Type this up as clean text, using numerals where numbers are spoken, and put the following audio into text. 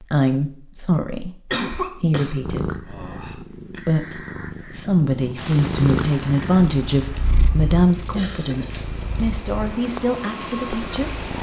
I'm sorry, he repeated, but somebody seems to have taken advantage of Madame's confidence. Miss Dorothy still act for the pictures?